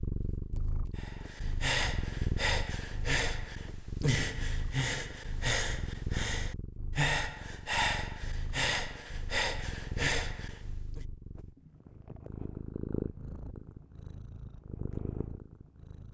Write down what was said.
(no speech)